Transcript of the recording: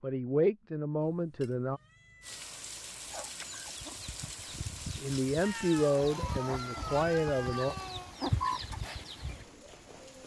but he waked in a moment to the knowledge in the empty road and in the quiet of an